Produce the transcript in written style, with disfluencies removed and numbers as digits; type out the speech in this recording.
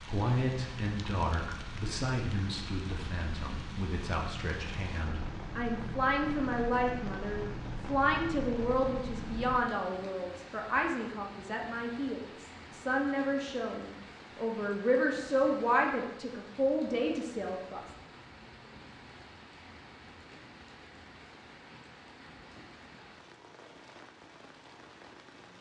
Quiet and dark, beside him stood the phantom, with its outstretched hand. I am flying for my life, Mother, flying to the world which is beyond all worlds, for Eisenkopf is at my heels. The sun never shone, over a river so wide that it took a whole day to sail across.